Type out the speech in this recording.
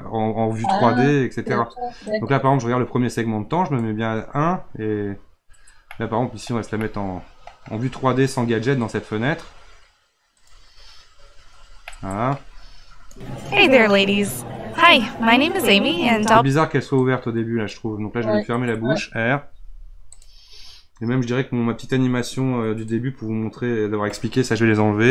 en vue 3D, etc. Donc là, par exemple, je regarde le premier segment de temps, je me mets bien à 1, et là, par exemple, ici, on va se la mettre en vue 3D sans gadget dans cette fenêtre. Voilà. Hey there, ladies. Hi, my name is Amy, and c'est bizarre qu'elle soit ouverte au début, là, je trouve. Donc là, je vais lui fermer la bouche, R. Et même, je dirais que ma petite animation du début, pour vous montrer, d'avoir expliqué, ça, je vais les enlever.